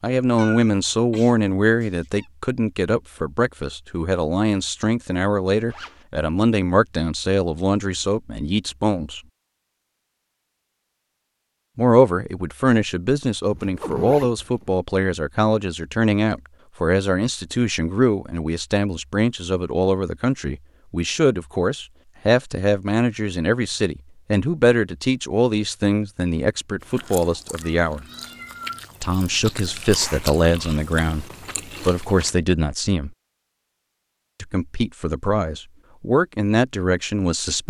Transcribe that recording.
I have known women so worn and weary that they couldn't get up for breakfast who had a lion's strength an hour later at a Monday markdown sale of laundry soap and Yeats bones. Moreover, it would furnish a business opening for all those football players our colleges are turning out, for as our institution grew and we established branches of it all over the country, we should, of course, have to have managers in every city, and who better to teach all these things than the expert footballist of the hour? Tom shook his fist at the lads on the ground, but of course they did not see him. To compete for the prize. Work in that direction was suspended